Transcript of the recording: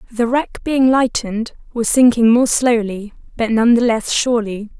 The wreck being lightened was sinking more slowly, but nonetheless surely.